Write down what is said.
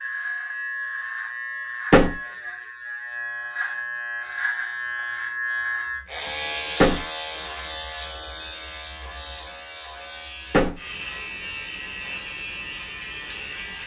(no speech)